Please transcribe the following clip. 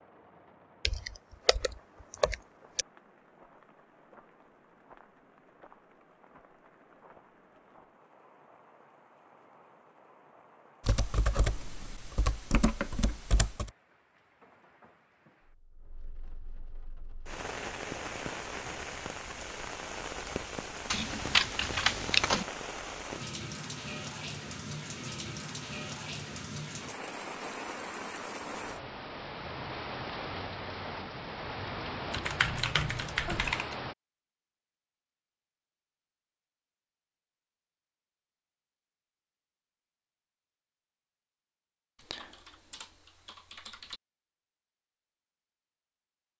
(no speech)